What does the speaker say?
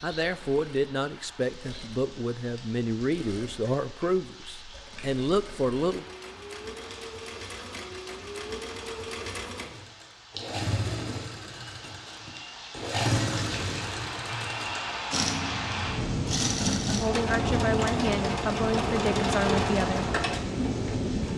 I therefore did not expect that the book would have many readers or approvers, and looked for little. Holding Archer by one hand and fumbling for Dickinson with the other.